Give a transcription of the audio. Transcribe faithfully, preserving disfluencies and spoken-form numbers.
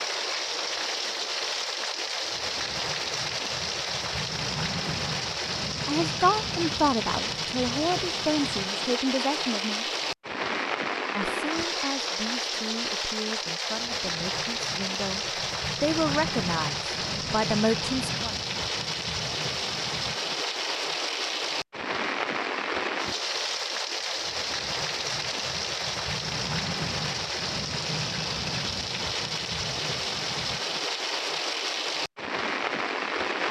I have thought and thought about it till a horrible fancy has taken possession of me. As soon as these two appeared in front of the merchant's window, they were recognized by the merchant's wife.